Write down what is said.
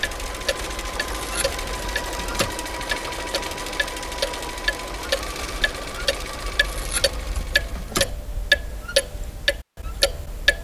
(no speech)